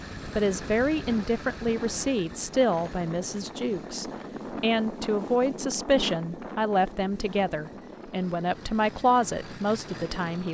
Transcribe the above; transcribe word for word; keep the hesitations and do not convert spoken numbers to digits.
but is very indifferently received still by Misses Jewkes; and, to avoid suspicion, I left them together, and went up to my closet most of the time he was gone.